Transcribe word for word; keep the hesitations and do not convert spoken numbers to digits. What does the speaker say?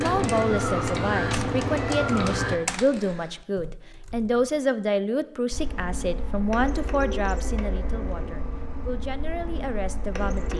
Small boluses of ice, frequently administered, will do much good, and doses of dilute prussic acid from one to four drops in a little water will generally arrest the vomiting